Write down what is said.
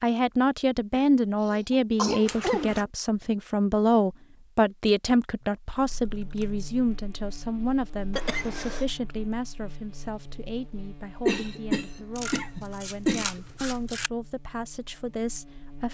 I had not yet abandoned all idea of being able to get up something from below, but the attempt could not possibly be resumed until some one of them was sufficiently master of himself to aid me by holding the end of the rope while I went down along the floor of the passage. For this, a